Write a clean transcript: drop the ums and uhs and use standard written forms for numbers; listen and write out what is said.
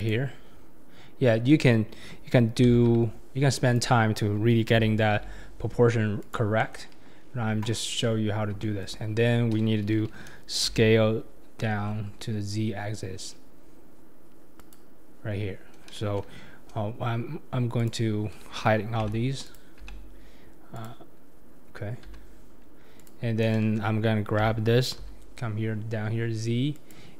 here. Yeah, you can spend time to really getting that proportion correct. And I'm just show you how to do this. And then we need to do scale down to the z-axis right here. So I'm going to hide all these. Okay. And then I'm gonna grab this, come here, down here, Z,